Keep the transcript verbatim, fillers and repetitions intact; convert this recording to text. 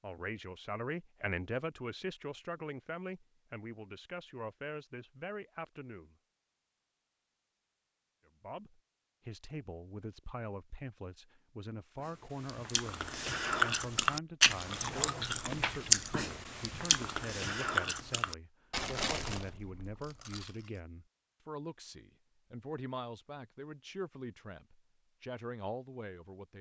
I'll raise your salary and endeavor to assist your struggling family, and we will discuss your affairs this very afternoon. Bob? His table, with its pile of pamphlets, was in a far corner of the room, and from time to time, filled with uncertain trouble, he turned his head and looked at it sadly, reflecting that he would never use it again. For a look-see, and forty miles back they would cheerfully tramp, chattering all the way over what they